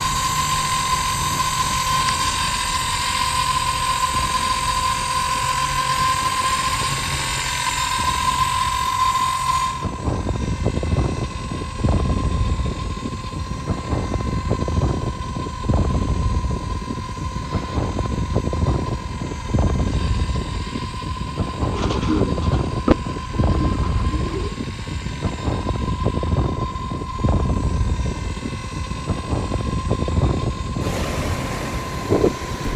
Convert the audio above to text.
(no speech)